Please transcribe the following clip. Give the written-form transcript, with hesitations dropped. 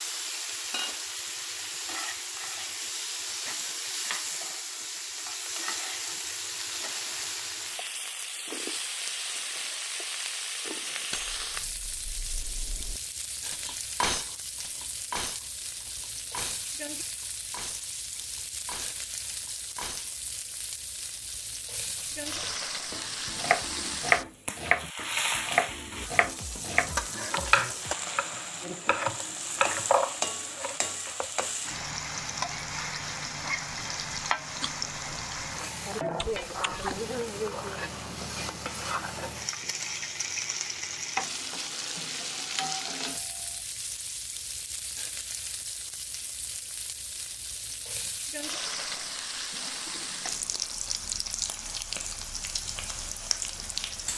(no speech)